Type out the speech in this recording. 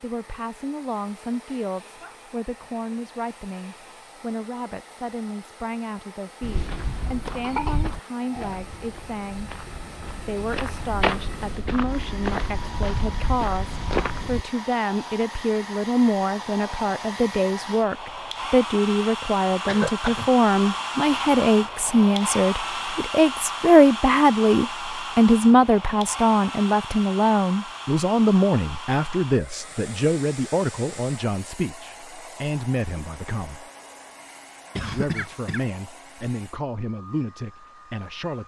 They were passing along some fields where the corn was ripening, when a rabbit suddenly sprang out at their feet, and standing on its hind legs, it sang. They were astonished at the commotion their exploit had caused, for to them it appeared little more than a part of the day's work that duty required them to perform. "My head aches," he answered. "It aches very badly." And his mother passed on and left him alone. It was on the morning after this that Joe read the article on John's speech, and met him by the common. Reverence for a man, and then call him a lunatic and a charlatan.